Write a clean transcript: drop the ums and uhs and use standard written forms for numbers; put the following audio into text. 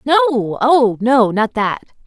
No! Oh, no, not that.